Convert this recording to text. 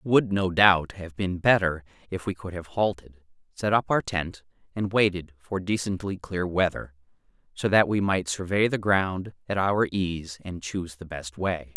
would no doubt have been better if we could have halted, set up our tent, and waited for decently clear weather, so that we might survey the ground at our ease and choose the best way.